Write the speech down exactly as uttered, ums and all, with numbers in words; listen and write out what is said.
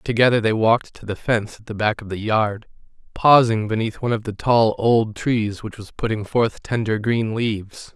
Together they walked to the fence at the back of the yard, pausing beneath one of the tall old trees which was putting forth tender green leaves.